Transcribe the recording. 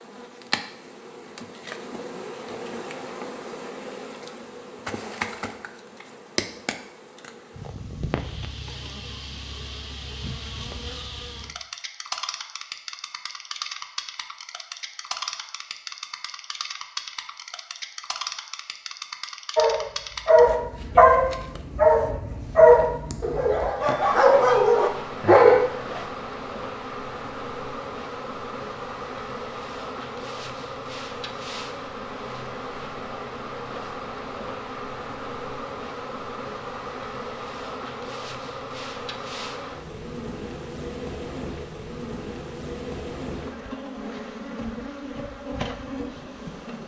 (no speech)